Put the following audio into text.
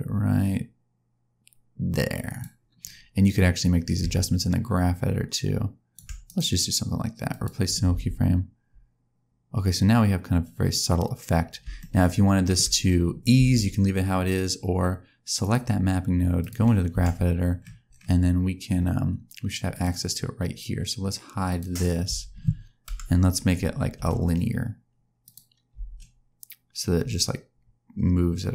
right there. And you could actually make these adjustments in the graph editor too. Let's just do something like that. Replace single keyframe. Okay, so now we have kind of a very subtle effect. Now, if you wanted this to ease, you can leave it how it is, or select that mapping node, go into the graph editor, and then we can, we should have access to it right here. So let's hide this, and let's make it like a linear, so that it just like moves at